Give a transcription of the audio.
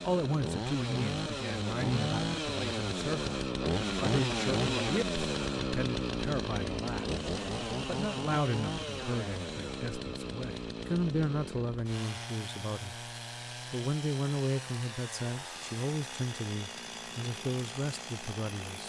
All at once, the two Indians began riding along the blade of the serpent, uttering short yips, and terrified laugh, but not loud enough to be heard at a great distance away. It couldn't bear not to love anyone who was about her, but when they went away from her bedside, she always turned to me, as if there was rest with the Rodriguez.